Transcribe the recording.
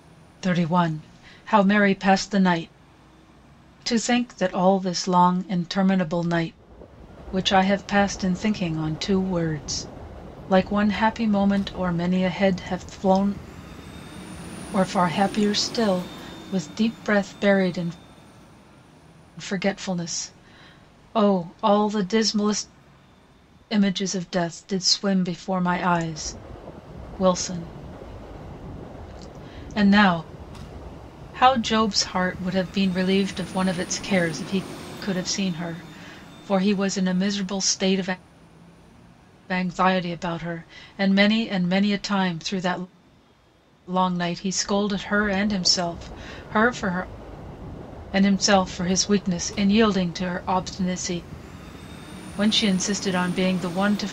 31. How Mary passed the night. To think that all this long interminable night, which I have passed in thinking on 2 words, like one happy moment o'er many a head hath flown, or far happier still, with deep breath buried in forgetfulness. Oh, all the dismalest images of death did swim before my eyes. Wilson. And now, how Job's heart would have been relieved of one of its cares if he could have seen her, for he was in a miserable state of anxiety about her, and many a time through that long night he scolded her and himself, her for her and himself for his weakness in yielding to her obstinacy when she insisted on being the one to